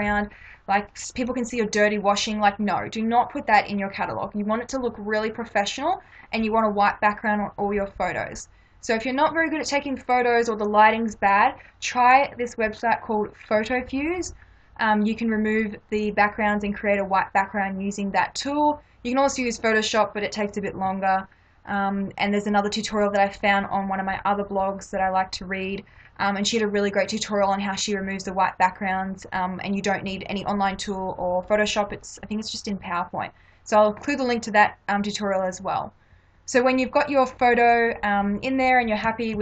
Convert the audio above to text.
around, like people can see your dirty washing. Like, no, do not put that in your catalog. You want it to look really professional, and you want a white background on all your photos. So if you're not very good at taking photos or the lighting's bad, try this website called PhotoFuse. You can remove the backgrounds and create a white background using that tool. You can also use Photoshop, but it takes a bit longer. And there's another tutorial that I found on one of my other blogs that I like to read. And she had a really great tutorial on how she removes the white backgrounds. And you don't need any online tool or Photoshop. I think it's just in PowerPoint. So I'll include the link to that tutorial as well. So when you've got your photo in there and you're happy with